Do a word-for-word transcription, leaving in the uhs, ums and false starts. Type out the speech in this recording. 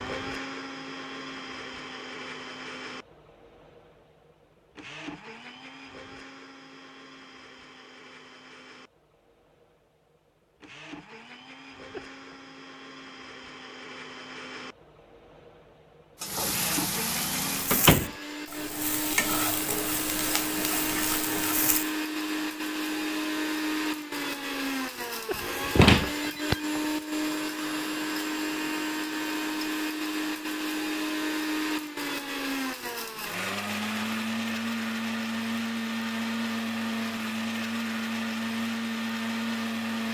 (no speech)